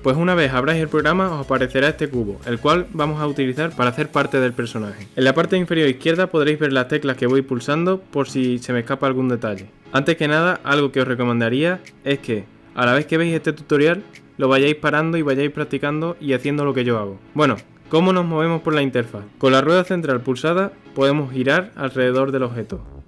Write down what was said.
Pues una vez abráis el programa os aparecerá este cubo, el cual vamos a utilizar para hacer parte del personaje. En la parte inferior izquierda podréis ver las teclas que voy pulsando por si se me escapa algún detalle. Antes que nada, algo que os recomendaría es que, a la vez que veis este tutorial, lo vayáis parando y vayáis practicando y haciendo lo que yo hago. Bueno, ¿cómo nos movemos por la interfaz? Con la rueda central pulsada podemos girar alrededor del objeto.